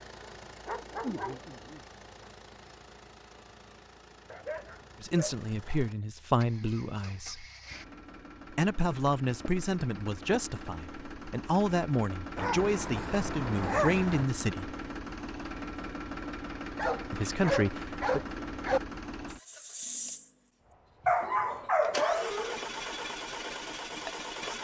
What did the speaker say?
Instantly appeared in his fine blue eyes. Anna Pavlovna's presentiment was justified, and all that morning a joyously festive mood reigned in the city. His country, but